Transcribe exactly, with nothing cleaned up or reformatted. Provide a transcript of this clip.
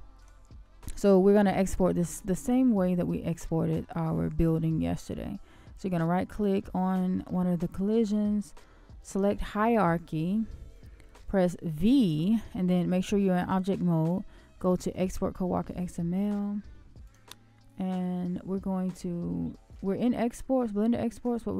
So we're going to export this the same way that we exported our building yesterday. So you're going to right click on one of the collisions, select hierarchy, press V, and then make sure you're in object mode. Go to export Coworker X M L, and we're going to, we're in exports, Blender exports, but we're